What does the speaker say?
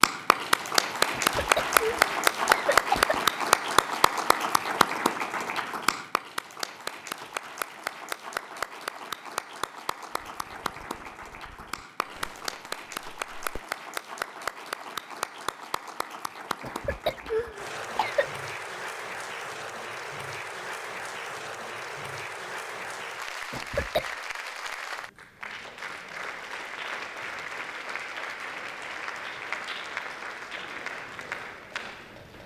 (no speech)